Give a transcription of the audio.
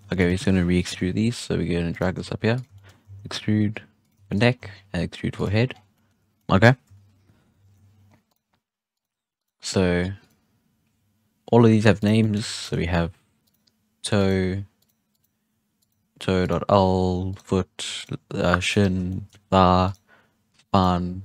Okay, we're just going to re-extrude these. So we're going to drag this up here. Extrude for neck and extrude for head. Okay. So all of these have names. So we have toe.l, foot, shin, thigh, span,